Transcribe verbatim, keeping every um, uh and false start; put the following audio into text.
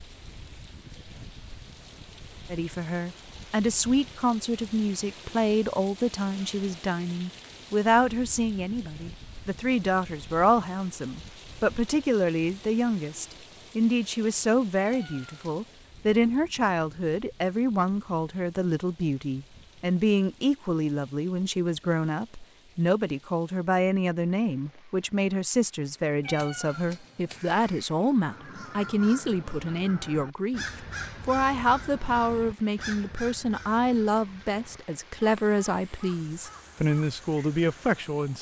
ready for her, and a sweet concert of music played all the time she was dining, without her seeing anybody. The three daughters were all handsome, but particularly the youngest. Indeed, she was so very beautiful that in her childhood every one called her the Little Beauty, and being equally lovely when she was grown up, nobody called her by any other name, which made her sisters very jealous of her. "If that is all, madam, I can easily put an end to your grief, for I have the power of making the person I love best as clever as I please." And in this school to be effectual in